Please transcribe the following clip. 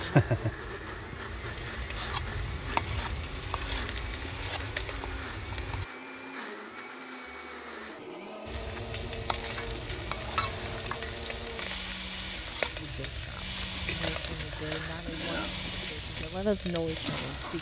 Let us know each other. Speak